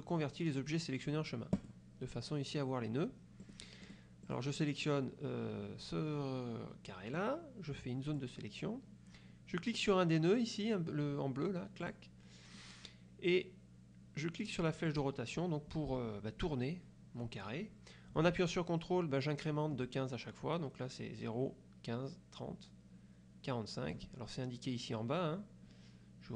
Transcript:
convertit les objets sélectionnés en chemin, de façon ici à voir les nœuds. Alors je sélectionne ce carré-là, je fais une zone de sélection, je clique sur un des nœuds ici, en bleu là, clac, et je clique sur la flèche de rotation donc pour tourner mon carré. En appuyant sur CTRL, j'incrémente de 15 à chaque fois, donc là c'est 0, 15, 30, 45, alors c'est indiqué ici en bas, hein.